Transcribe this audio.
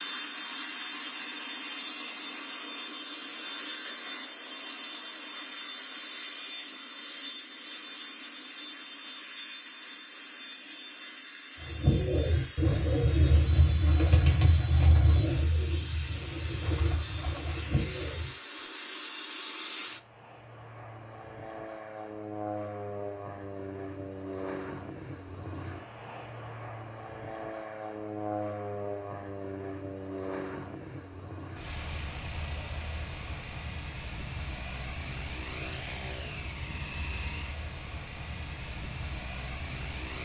(no speech)